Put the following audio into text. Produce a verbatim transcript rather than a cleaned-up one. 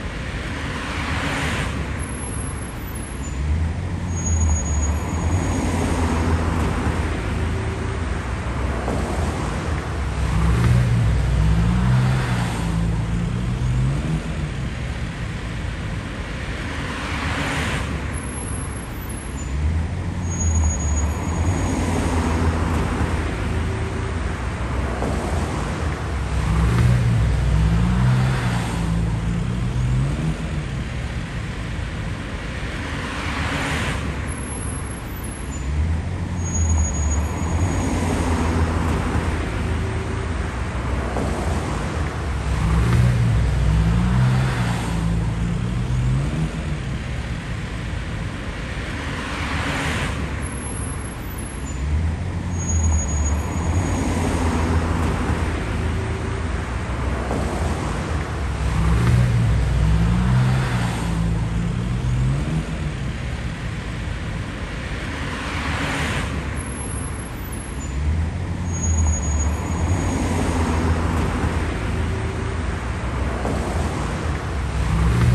(no speech)